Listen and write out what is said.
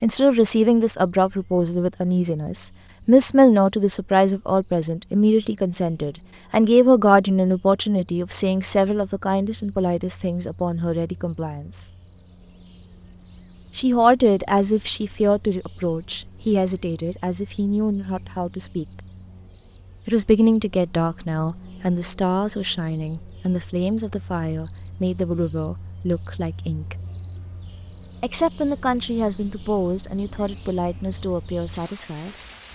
Instead of receiving this abrupt proposal with uneasiness, Miss Milner, to the surprise of all present, immediately consented, and gave her guardian an opportunity of saying several of the kindest and politest things upon her ready compliance. She halted as if she feared to approach. He hesitated as if he knew not how to speak. It was beginning to get dark now, and the stars were shining, and the flames of the fire made the river look like ink. Except when the country has been proposed and you thought it politeness to appear satisfied,